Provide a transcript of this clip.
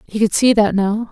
He could see that now.